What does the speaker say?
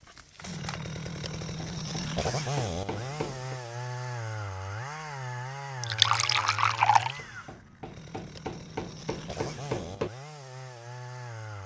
(no speech)